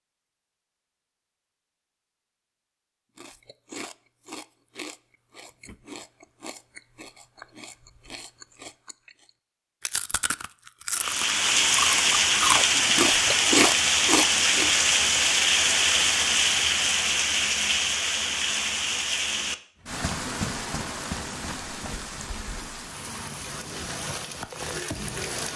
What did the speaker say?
(no speech)